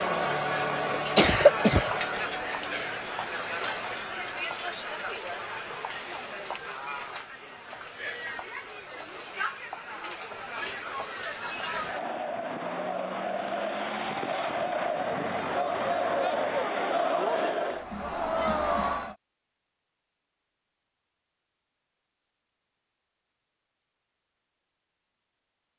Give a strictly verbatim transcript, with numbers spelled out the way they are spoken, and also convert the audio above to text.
(no speech)